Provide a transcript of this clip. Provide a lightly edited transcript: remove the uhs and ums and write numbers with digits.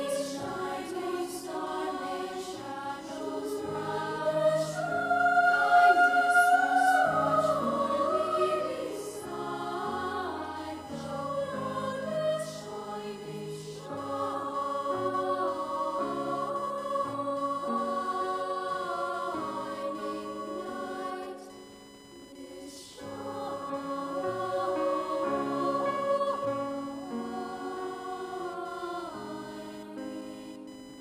(no speech)